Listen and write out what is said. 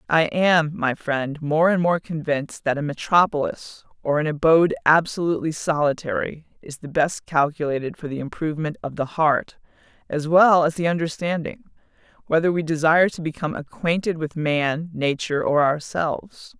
I am, my friend, more and more convinced that a metropolis, or an abode absolutely solitary, is the best calculated for the improvement of the heart, as well as the understanding, whether we desire to become acquainted with man, nature, or ourselves.